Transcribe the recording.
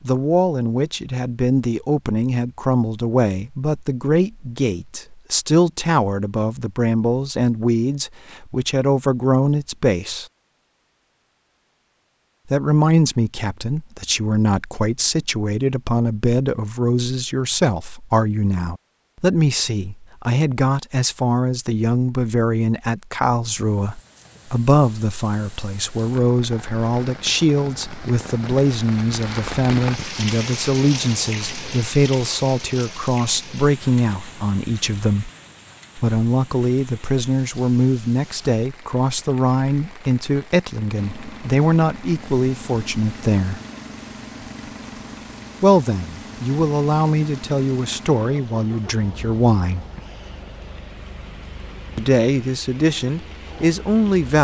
The wall in which it had been the opening had crumbled away, but the great gate still towered above the brambles and weeds which had overgrown its base. "That reminds me, Captain, that you are not quite situated upon a bed of roses yourself, are you now? Let me see. I had got as far as the young Bavarian at Karlsruhe. Above the fireplace were rows of heraldic shields with the blazonings of the family and of its allegiances, the fatal saltire cross breaking out on each of them. But unluckily the prisoners were moved next day across the Rhine into Ettlingen. They were not equally fortunate there. Well then, you will allow me to tell you a story while you drink your wine. Today this edition is only